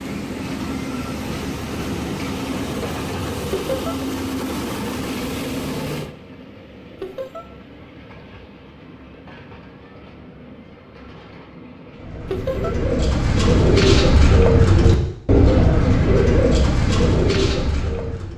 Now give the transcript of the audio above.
(no speech)